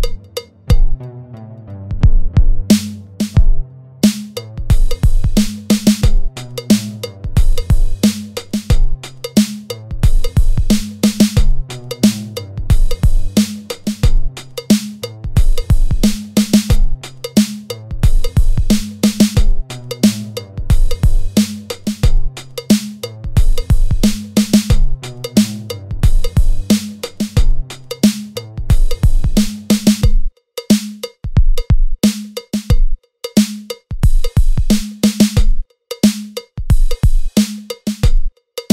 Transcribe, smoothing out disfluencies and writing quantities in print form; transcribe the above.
(no speech)